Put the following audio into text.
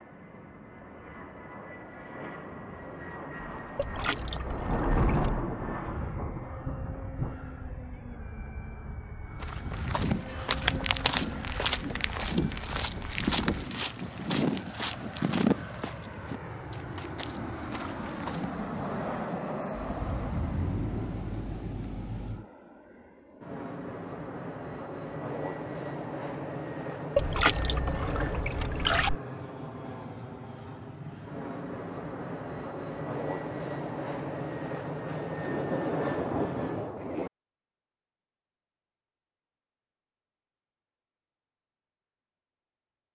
(no speech)